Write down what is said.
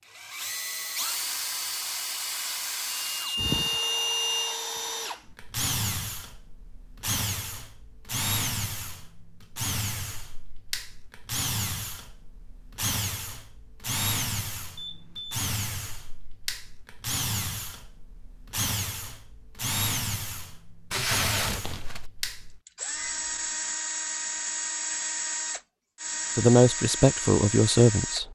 For the most respectful of your servants.